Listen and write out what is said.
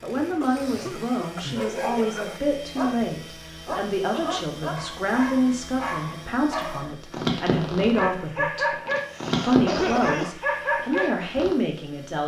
When the money was thrown, she was always a bit too late, and the other children, scrambling and scuffling, had pounced upon it and had made off with it. Funny clothes, and they are haymaking it,